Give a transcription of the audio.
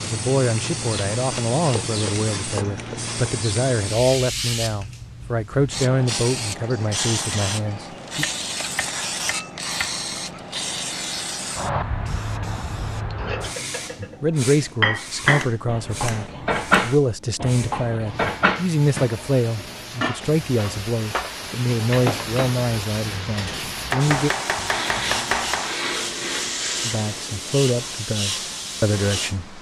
The boy on shipboard I had often longed for a little whale to play with, but the desire had all left me now, for I crouched down in the boat and covered my face with my hands. Red and gray squirrels scampered across our path. Willis disdained to fire at them. Using this like a flail, we could strike the ice a blow. It made a noise well nigh as loud as a clown. When we get back and float up the other direction.